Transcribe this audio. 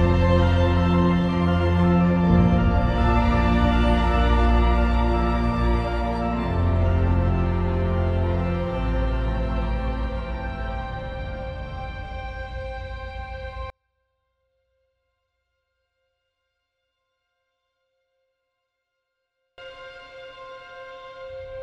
(no speech)